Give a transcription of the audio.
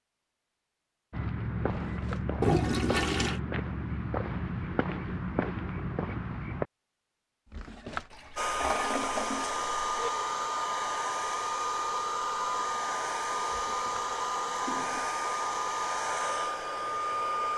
(no speech)